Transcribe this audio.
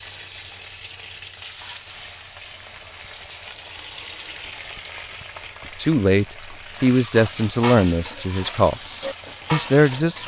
Too late, he was destined to learn this to his cost. Since there exists